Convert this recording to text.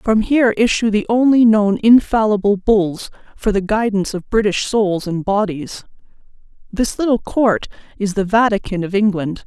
From here issue the only known infallible bulls for the guidance of British souls and bodies. This little court is the Vatican of England,